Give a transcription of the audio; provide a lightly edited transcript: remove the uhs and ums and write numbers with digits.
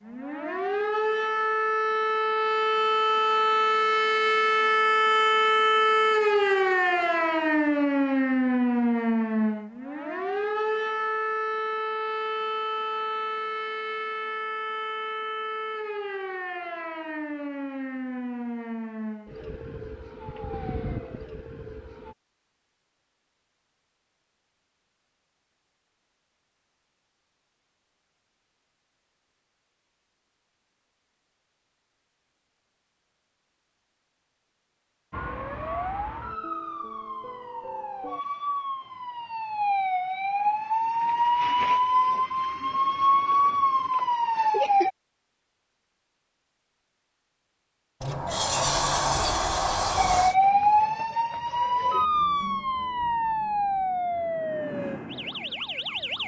(no speech)